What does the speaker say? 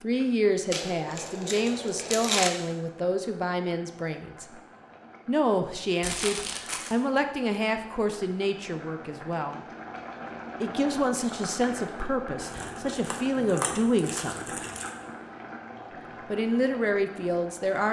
3 years had passed, and James was still haggling with those who buy men's brains. "No," she answered. "I'm electing a half-course in nature work as well. It gives one such a sense of purpose, such a feeling of doing something." But in literary fields, there are